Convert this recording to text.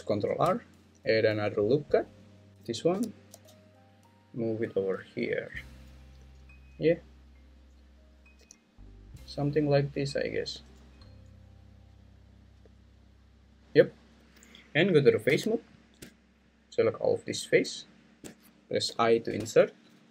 Control R, add another loop cut, this one, move it over here. Yeah, something like this, I guess. Yep, and go to the face mode, select all of this face, press I to insert,